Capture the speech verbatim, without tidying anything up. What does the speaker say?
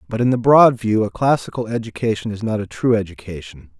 But in the broad view, a classical education is not a true education.